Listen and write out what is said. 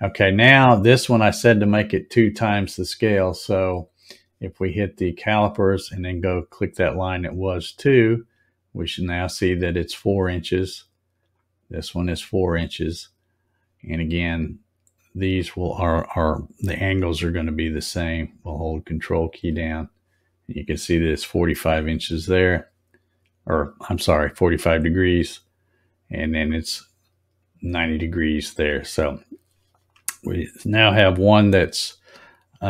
Okay, now this one I said to make it 2 times the scale. So if we hit the calipers and then go click that line that was 2, we should now see that it's 4 inches. This one is 4 inches. And again, these the angles are going to be the same. We'll hold Control key down. You can see that it's 45 inches there, or I'm sorry, 45 degrees. And then it's 90 degrees there. So we now have one that's